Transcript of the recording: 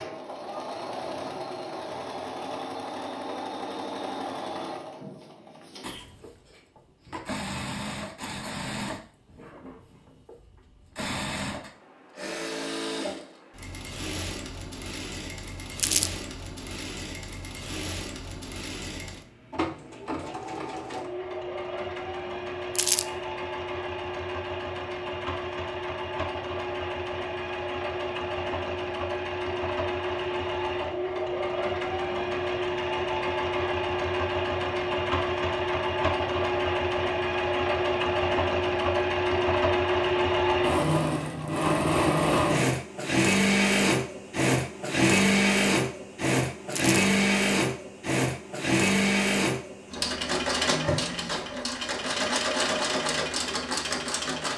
(no speech)